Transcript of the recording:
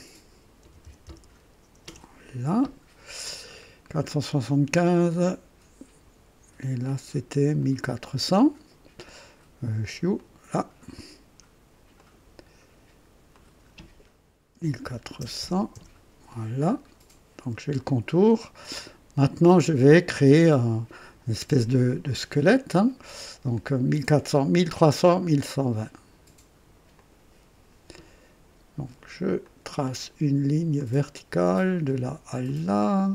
Là, 475, et là c'était 1400. Je suis où? Là. 1400, voilà. Donc j'ai le contour. Maintenant je vais créer une espèce de squelette. Hein. Donc 1400, 1300, 1120. Donc je trace une ligne verticale de là à là.